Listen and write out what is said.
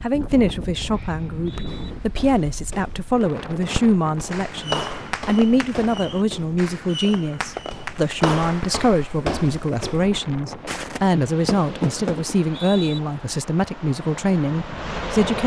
Having finished with his Chopin group, the pianist is apt to follow it with a Schumann selection, and we meet with another original musical genius. Thus Schumann discouraged Robert's musical aspirations, and as a result, instead of receiving early in life a systematic musical training, his education